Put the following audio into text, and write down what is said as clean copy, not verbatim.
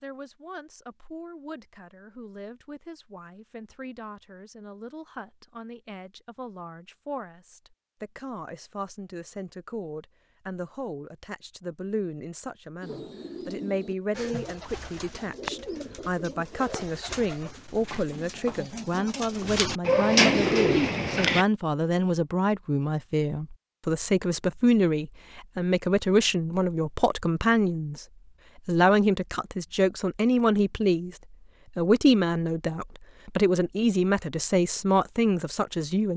There was once a poor woodcutter who lived with his wife and 3 daughters in a little hut on the edge of a large forest. The car is fastened to the centre cord and the hole attached to the balloon in such a manner that it may be readily and quickly detached, either by cutting a string or pulling a trigger. Grandfather wedded my grandmother here, so grandfather then was a bridegroom, I fear. For the sake of his buffoonery, and make a rhetorician one of your pot companions, allowing him to cut his jokes on anyone he pleased. A witty man, no doubt, but it was an easy matter to say smart things of such as you and